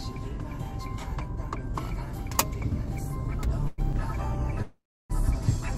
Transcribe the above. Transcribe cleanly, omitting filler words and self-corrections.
(no speech)